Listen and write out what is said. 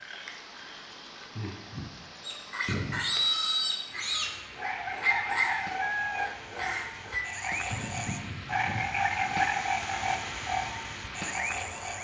(no speech)